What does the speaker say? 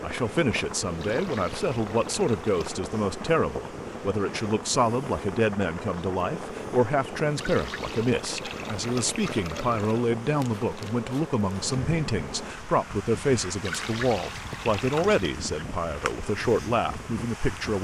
I shall finish it someday when I've settled what sort of ghost is the most terrible, whether it should look solid like a dead man come to life, or half-transparent like a mist. As he was speaking, Pyro laid down the book and went to look among some paintings, propped with their faces against the wall. Like it already, said Pyro with a short laugh, moving the picture away